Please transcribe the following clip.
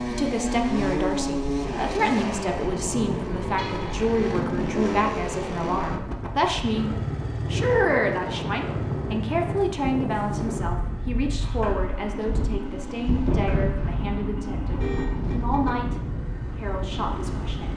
He took a step nearer Darcy, a threatening step it would seem from the fact that the jewelry worker drew back as if in alarm. "That's me." "Sure, that's mine." And carefully trying to balance himself, he reached forward as though to take the stained dagger from the hand of the detective. "All night?" Harold shot his question at